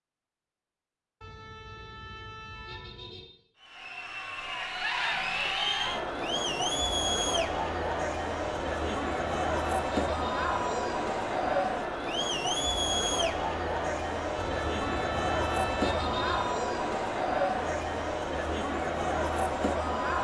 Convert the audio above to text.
(no speech)